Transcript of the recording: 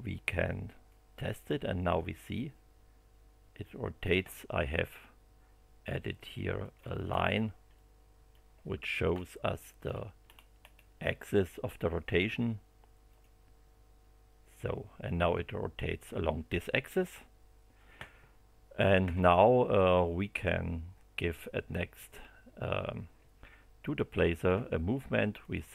we can test it, and now we see it rotates. I have added here a line which shows us the axis of the rotation. So, and now it rotates along this axis. And now we can give at next to the placer a movement. We